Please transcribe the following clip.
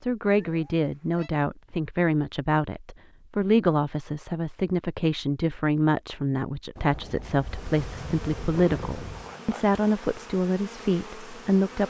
Sir Gregory did, no doubt, think very much about it, for legal offices have a signification differing much from that which attaches itself to places simply political, and sat on a footstool at his feet, and looked up